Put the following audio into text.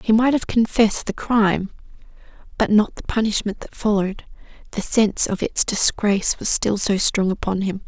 He might have confessed the crime, but not the punishment that followed. The sense of its disgrace was still so strong upon him.